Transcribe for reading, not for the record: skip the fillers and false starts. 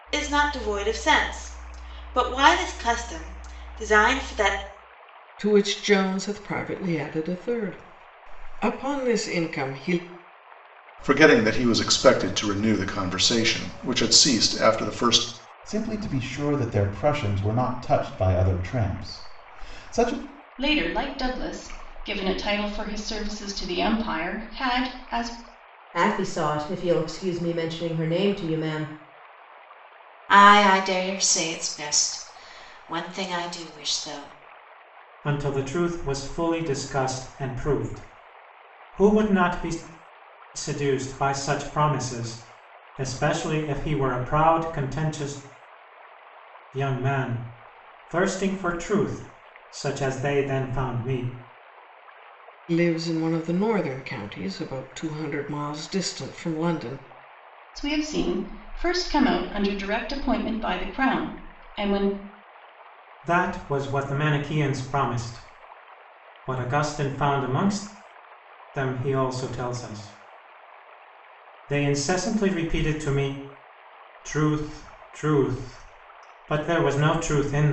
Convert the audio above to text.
is not devoid of sense. But why this custom, designed for that? To which Jones hath privately added a third. Upon this income he... Forgetting that he was expected to renew the conversation, which had ceased after the first... Simply to be sure that their Prussians were not touched by other tramps. Later, like Douglas, given a title for his services to the Empire, had, as... Affy saw it, if you'll excuse me mentioning her name to you, ma'am. I dare say it's best. One thing I do wish, though. Until the truth was fully discussed and proved. Who would not be seduced by such promises, especially if he were a proud, contentious young man, thirsting for truth, such as they then found me? Lives in one of the northern counties, about 200 miles distant from London. As we have seen, first come out under direct appointment by the Crown, and when... That was what the Manichaeans promised. What Augustine found amongst them he also tells us. They incessantly repeated to me, truth, truth, but there was no truth in them.